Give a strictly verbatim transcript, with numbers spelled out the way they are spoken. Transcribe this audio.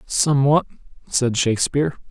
"Somewhat," said Shakespeare.